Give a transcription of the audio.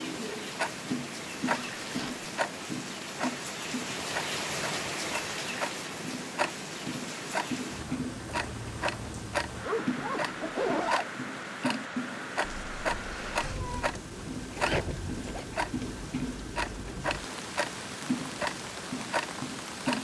(no speech)